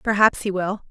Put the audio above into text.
Perhaps he will.